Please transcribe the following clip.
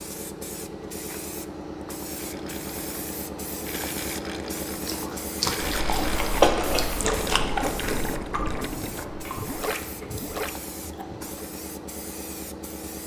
(no speech)